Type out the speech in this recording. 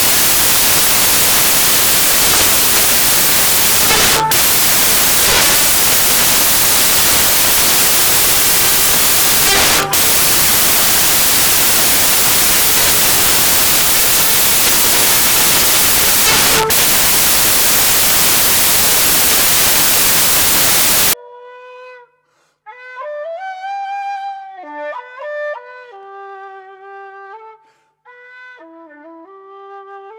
(no speech)